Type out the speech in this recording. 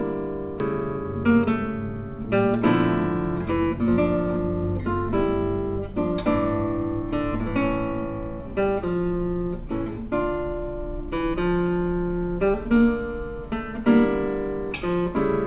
(no speech)